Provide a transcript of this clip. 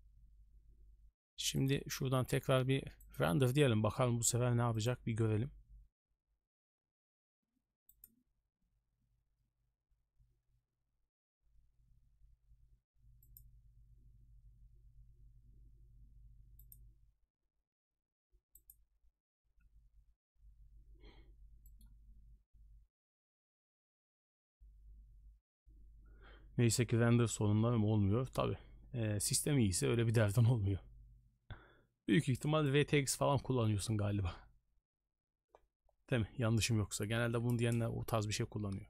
Şimdi şuradan tekrar bir render diyelim. Bakalım bu sefer ne yapacak bir görelim. Neyse ki render sorunlarım olmuyor. Tabi sistem iyiyse öyle bir derdin olmuyor. Büyük ihtimal VTX falan kullanıyorsun galiba. Değil mi? Yanlışım yoksa. Genelde bunu diyenler o tarz bir şey kullanıyor.